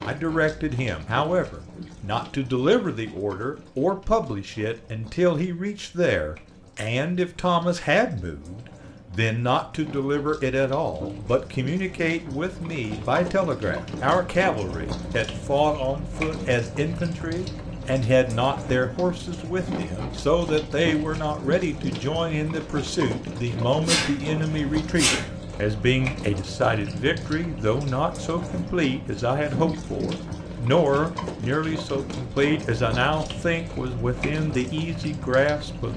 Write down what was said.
I directed him, however, not to deliver the order or publish it until he reached there, and if Thomas had moved, then not to deliver it at all, but communicate with me by telegraph. Our cavalry had fought on foot as infantry, and had not their horses with them, so that they were not ready to join in the pursuit the moment the enemy retreated. As being a decided victory, though not so complete as I had hoped for, nor nearly so complete as I now think was within the easy grasp of